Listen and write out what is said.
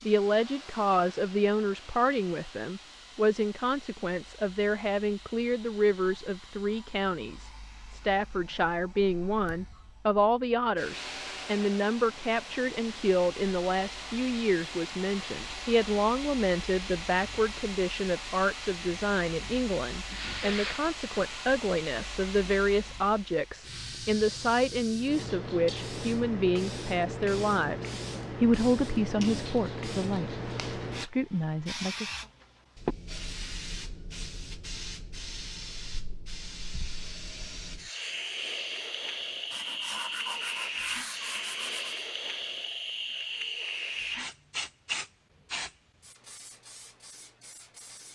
The alleged cause of the owners parting with them was in consequence of their having cleared the rivers of 3 counties, Staffordshire being one, of all the otters, and the number captured and killed in the last few years was mentioned. He had long lamented the backward condition of arts of design in England, and the consequent ugliness of the various objects, in the sight and use of which human beings pass their lives. He would hold a piece on his fork to the light, scrutinize it like a...